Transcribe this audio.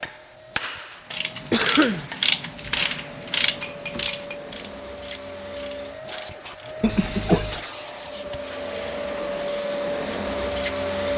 (no speech)